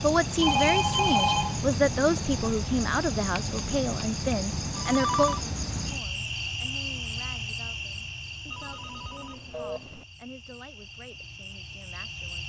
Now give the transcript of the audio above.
But what seemed very strange was that those people who came out of the house were pale and thin, and their clothes were torn and hanging in rags about them. He felt in fullness of all, and his delight was great at seeing his dear master once